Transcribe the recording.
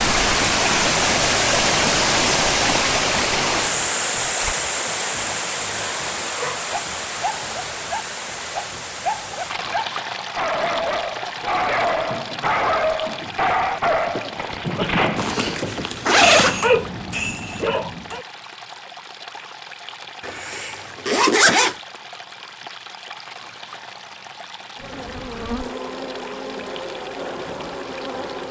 (no speech)